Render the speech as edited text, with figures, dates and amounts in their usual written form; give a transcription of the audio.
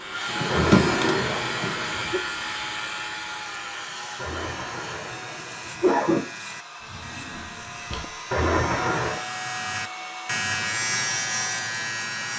(no speech)